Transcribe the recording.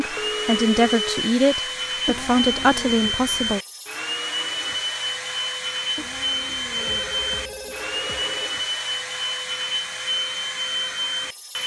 and endeavored to eat it, but found it utterly impossible.